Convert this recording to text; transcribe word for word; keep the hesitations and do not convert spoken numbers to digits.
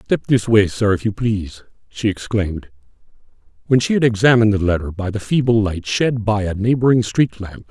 "Step this way, sir, if you please," she exclaimed. When she had examined the letter by the feeble light shed by a neighboring street lamp,